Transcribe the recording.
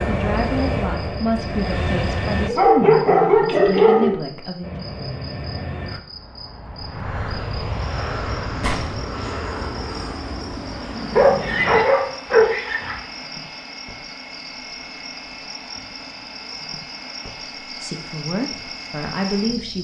The dragon of luck must be replaced by the spoon of luck to give the niblick of it. Seek for work, for I believe she